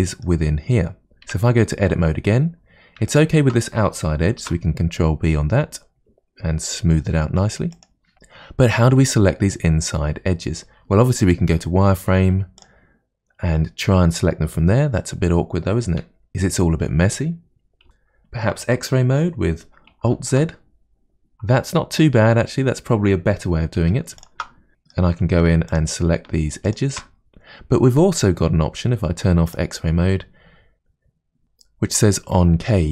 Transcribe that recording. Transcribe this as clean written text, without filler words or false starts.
is within here. So if I go to edit mode again, it's okay with this outside edge, so we can Control B on that and smooth it out nicely. But how do we select these inside edges? Well, obviously we can go to wireframe and try and select them from there. That's a bit awkward though, isn't it? It's all a bit messy. Perhaps X-ray mode with Alt-Z. That's not too bad actually, that's probably a better way of doing it. And I can go in and select these edges. But we've also got an option, if I turn off X-ray mode, which says Encade.